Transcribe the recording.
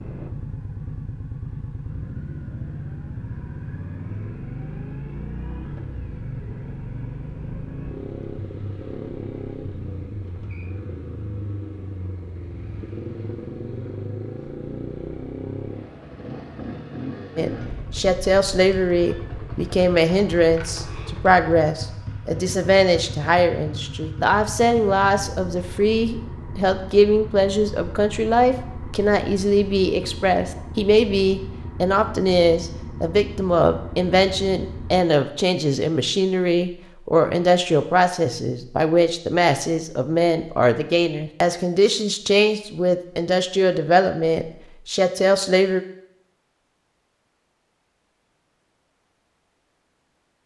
Chattel slavery became a hindrance to progress, a disadvantage to higher industry. The offsetting loss of the free, health-giving pleasures of country life cannot easily be expressed. He may be, and often is, a victim of invention and of changes in machinery or industrial processes by which the masses of men are the gainers. As conditions changed with industrial development, chattel slavery